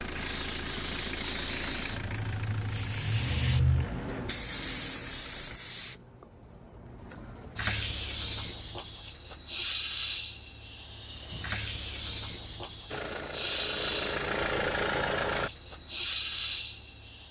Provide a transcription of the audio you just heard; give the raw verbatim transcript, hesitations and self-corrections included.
(no speech)